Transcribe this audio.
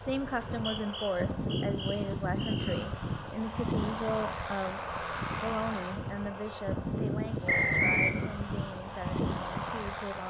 The same custom was enforced, as late as last century, in the Cathedral of Bologna, and the Bishop de Langle tried in vain in 1792 to prolong